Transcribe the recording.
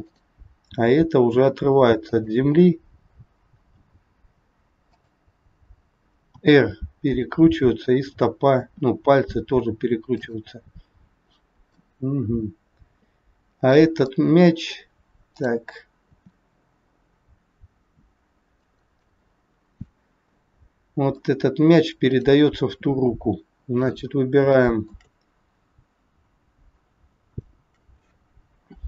А это уже отрывается от земли. R перекручивается и стопа, ну пальцы тоже перекручиваются. Угу. А этот мяч, так, вот этот мяч передается в ту руку. Значит, выбираем